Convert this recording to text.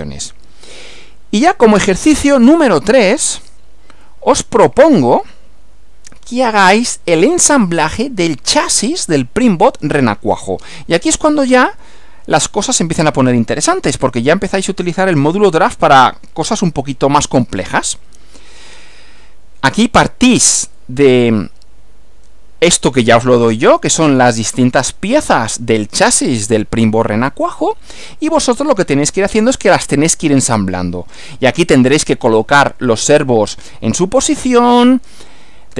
Y ya como ejercicio número 3, os propongo que hagáis el ensamblaje del chasis del Printbot Renacuajo. Y aquí es cuando ya las cosas se empiezan a poner interesantes, porque ya empezáis a utilizar el módulo Draft para cosas un poquito más complejas. Aquí partís de esto que ya os lo doy yo, que son las distintas piezas del chasis del Printbot Renacuajo, y vosotros lo que tenéis que ir haciendo es que las tenéis que ir ensamblando. Y aquí tendréis que colocar los servos en su posición,